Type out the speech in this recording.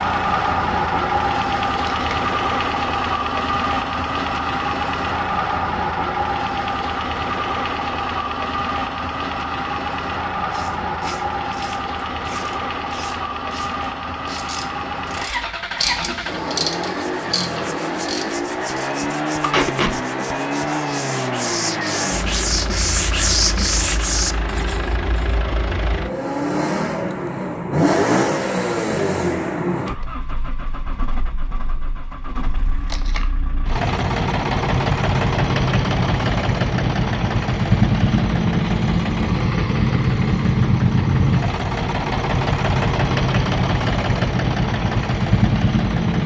(no speech)